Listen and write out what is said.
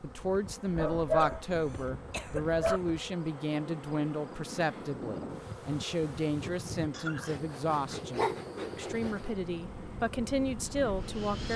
Towards the middle of October, the resolution began to dwindle perceptibly and showed dangerous symptoms of exhaustion. Extreme rapidity, but continued still to walk